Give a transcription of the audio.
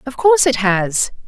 Of course it has.